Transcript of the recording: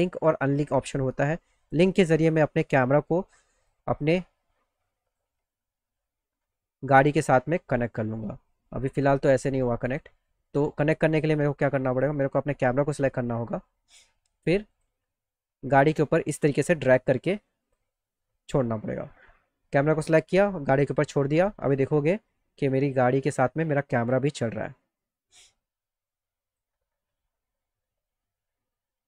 Link और unlink option होता है। लिंक के ज़रिए मैं अपने कैमरा को अपने गाड़ी के साथ में कनेक्ट कर लूँगा। अभी फ़िलहाल तो ऐसे नहीं हुआ कनेक्ट। तो कनेक्ट करने के लिए मेरे को क्या करना पड़ेगा, मेरे को अपने कैमरा को सिलेक्ट करना होगा, फिर गाड़ी के ऊपर इस तरीके से ड्रैग करके छोड़ना पड़ेगा। कैमरा को सिलेक्ट किया, गाड़ी के ऊपर छोड़ दिया। अभी देखोगे कि मेरी गाड़ी के साथ में मेरा कैमरा भी चल रहा है।